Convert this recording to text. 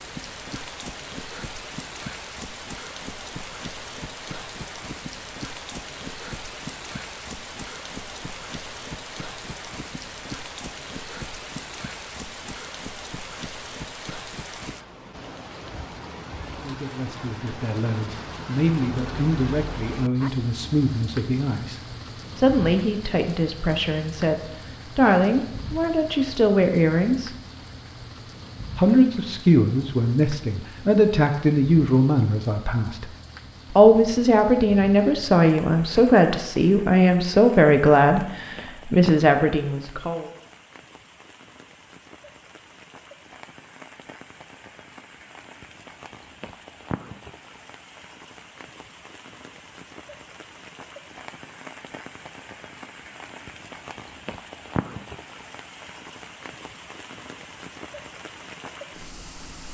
We get rescued with their load, mainly but indirectly owing to the smoothness of the ice. Suddenly he tightened his pressure and said, "Darling, why don't you still wear earrings?" Hundreds of skuas were nesting and attacked in the usual manner as I passed. "Oh, Mrs. Aberdeen, I never saw you. I'm so glad to see you. I am so very glad." Mrs. Aberdeen was cold.